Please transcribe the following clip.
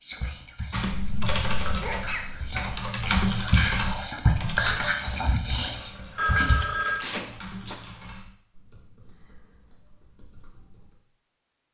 (no speech)